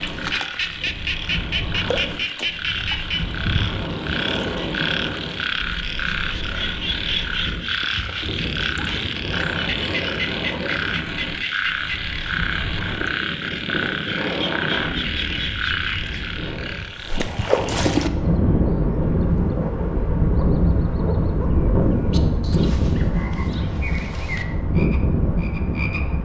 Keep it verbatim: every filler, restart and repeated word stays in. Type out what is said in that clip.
(no speech)